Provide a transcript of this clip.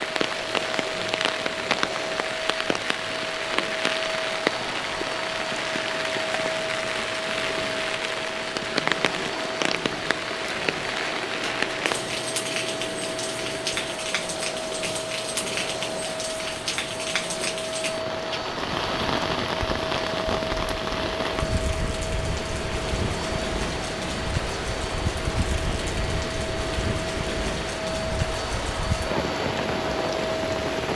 (no speech)